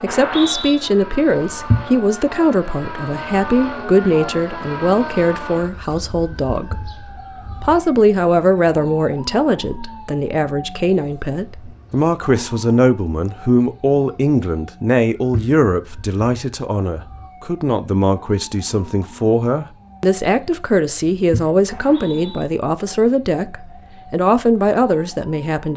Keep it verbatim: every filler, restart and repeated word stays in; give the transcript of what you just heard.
Except in speech and appearance, he was the counterpart of a happy, good-natured, and well-cared-for household dog. Possibly, however, rather more intelligent than the average canine pet. The Marquis was a nobleman whom all England, nay, all Europe, delighted to honour. Could not the Marquis do something for her? This act of courtesy he is always accompanied by the officer of the deck, and often by others that may happen